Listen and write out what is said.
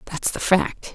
That's the fact.